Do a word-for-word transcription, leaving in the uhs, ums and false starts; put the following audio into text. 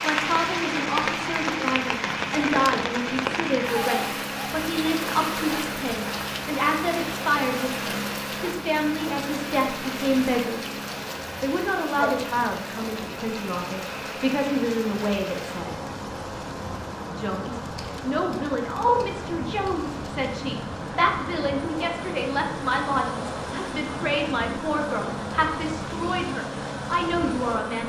My father was an officer of the army and died when he suited the rank, but he lived up to his pay, and as that expired with him, his family at his death became beggars. They would not allow the child to come into the printing office because he was in the way, they said. Jones? No villain. Oh, Mister Jones, said she, that villain who yesterday left my lodgings hath betrayed my poor girl, hath destroyed her. I know you are a man